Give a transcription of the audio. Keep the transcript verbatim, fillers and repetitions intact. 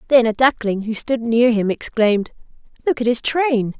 Then a duckling who stood near him exclaimed, "Look at his train!